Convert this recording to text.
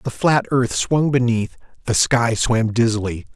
The flat earth swung beneath, the sky swam dizzily.